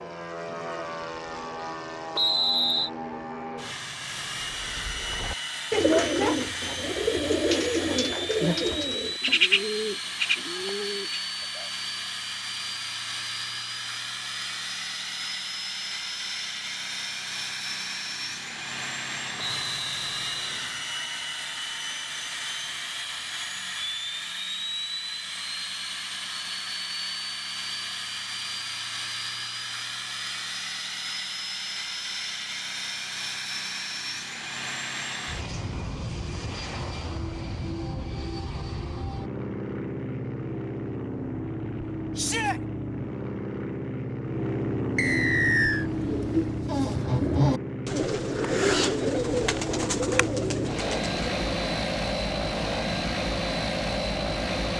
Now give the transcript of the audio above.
(no speech)